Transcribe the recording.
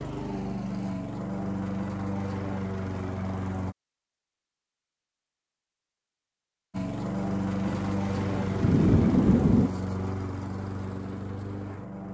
(no speech)